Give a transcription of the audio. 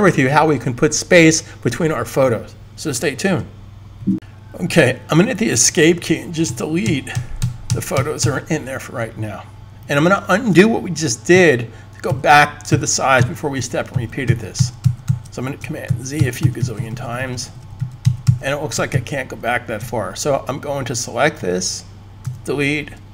with you how we can put space between our photos. So stay tuned. Okay, I'm going to hit the escape key and just delete the photos that are in there for right now. And I'm going to undo what we just did to go back to the size before we step and repeated this. So I'm going to Command Z a few gazillion times. And it looks like I can't go back that far. So I'm going to select this, delete,